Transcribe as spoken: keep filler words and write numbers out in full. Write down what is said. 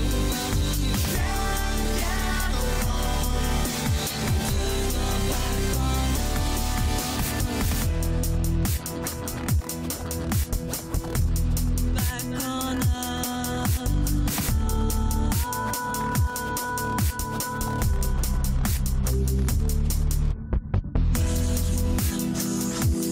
(no speech)